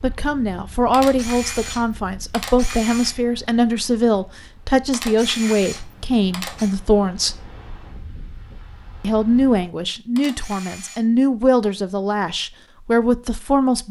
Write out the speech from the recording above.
But come now, for already holds the confines of both the hemispheres, and under Seville touches the ocean wave, Cain, and the thorns. He held new anguish, new torments, and new wielders of the lash, wherewith the foremost